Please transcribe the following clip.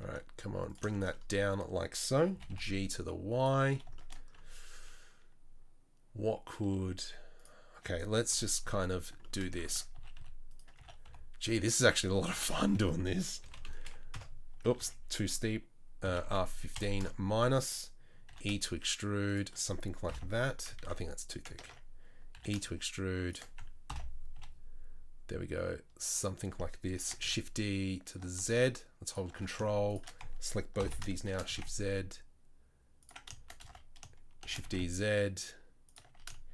All right, come on, bring that down like so. G to the Y. What could, okay, let's just kind of do this. Gee, this is actually a lot of fun doing this. Oops, too steep. R15 minus, E to extrude, something like that. I think that's too thick. E to extrude. There we go, something like this. Shift D to the Z. Let's hold Control. Select both of these now. Shift Z. Shift D Z.